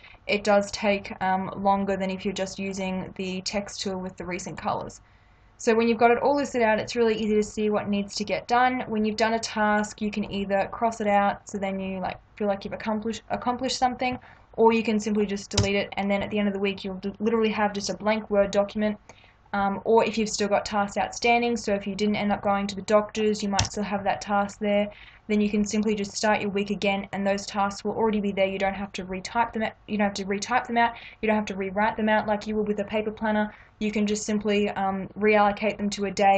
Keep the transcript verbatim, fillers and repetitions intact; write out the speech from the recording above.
it does take um, longer than if you're just using the text tool with the recent colors. So when you've got it all listed out, it's really easy to see what needs to get done. When you've done a task, you can either cross it out, so then you like feel like you've accomplished accomplished something, or you can simply just delete it, and then at the end of the week you'll literally have just a blank Word document. Um, or if you've still got tasks outstanding, so if you didn't end up going to the doctors, you might still have that task there, then you can simply just start your week again, and those tasks will already be there. You don't have to retype them out, you don't have to retype them out, you don't have to rewrite them out like you would with a paper planner. You can just simply um, reallocate them to a day